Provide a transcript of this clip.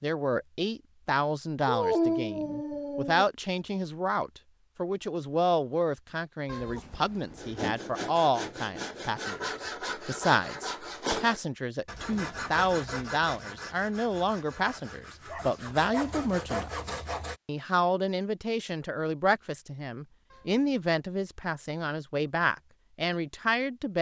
there were $8,000 to gain without changing his route, for which it was well worth conquering the repugnance he had for all kinds of passengers. Besides, passengers at $2,000 are no longer passengers, but valuable merchandise. He howled an invitation to early breakfast to him in the event of his passing on his way back, and retired to bed